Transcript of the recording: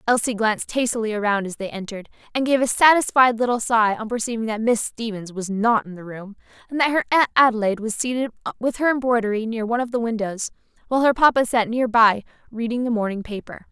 Elsie glanced hastily around as they entered, and gave a satisfied little sigh on perceiving that Miss Stevens was not in the room, and that her Aunt Adelaide was seated with her embroidery near one of the windows, while her papa sat near by, reading the morning paper.